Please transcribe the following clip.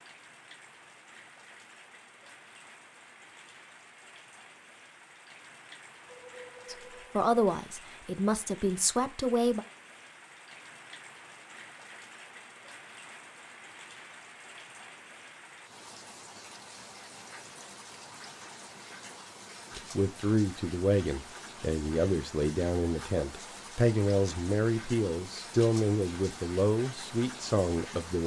For otherwise it must have been swept away by withdrew to the wagon, and the others lay down in the tent. Paganel's merry peals still mingled with the low, sweet song of the